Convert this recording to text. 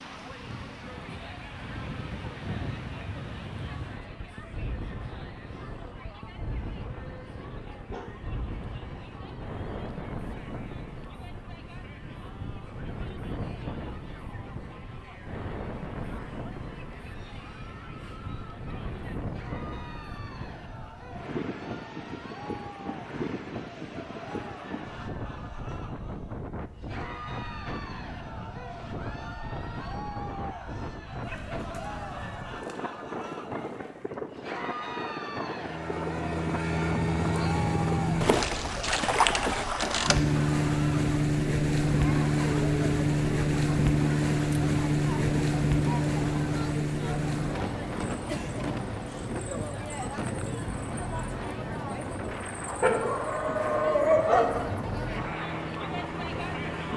(no speech)